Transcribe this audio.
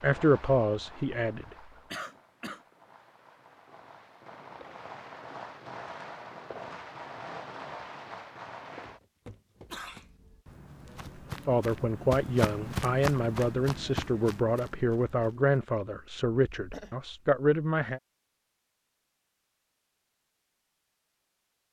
After a pause, he added, "Father, when quite young, I and my brother and sister were brought up here with our grandfather, Sir Richard. Got rid of my hat